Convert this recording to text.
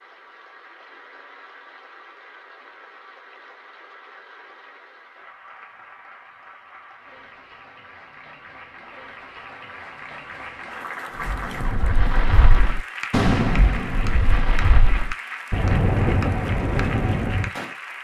(no speech)